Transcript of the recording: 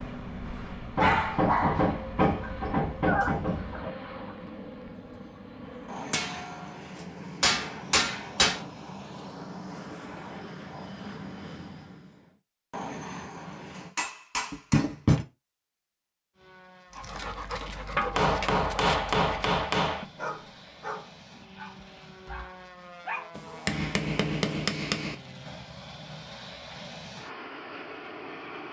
(no speech)